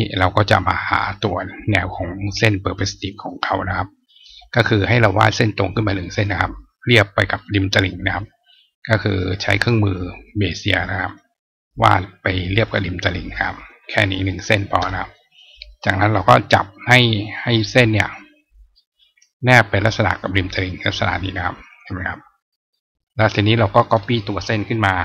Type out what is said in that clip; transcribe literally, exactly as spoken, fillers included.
เราก็จะมาหาตัวแนวของเส้น perspective ของเขานะครับก็คือให้เราวาดเส้นตรงขึ้นมาหนึ่งเส้นนะครับเรียบไปกับริมตลิ่งนะครับก็คือใช้เครื่องมือเบเซียนะครับวาดไปเรียบกับริมตลิ่งครับแค่นี้หนึ่งเส้นพอนะครับจากนั้นเราก็จับให้ให้เส้นเนี่ยแนบเป็นลักษณะกับริมตลิ่งลักษณะนี้นะครับเห็นไหมครับแล้วทีนี้เราก็ copy ตัวเส้นขึ้นมา